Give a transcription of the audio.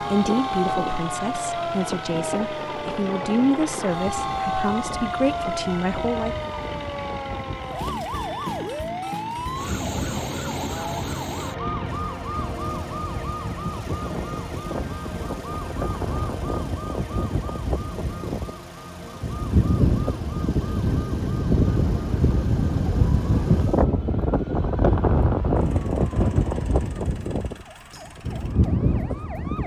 "Indeed, beautiful princess," answered Jason. "If you will do me this service, I promise to be grateful to you my whole life."